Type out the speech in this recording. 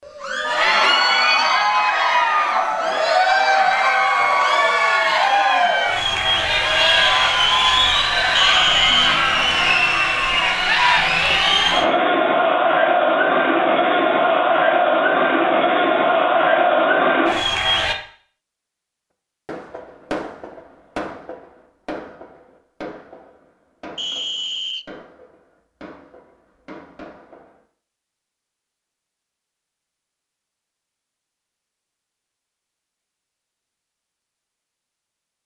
(no speech)